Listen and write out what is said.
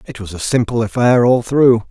It was a simple affair all through.